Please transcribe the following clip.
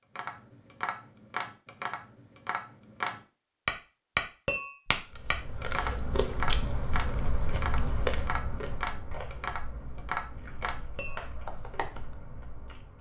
(no speech)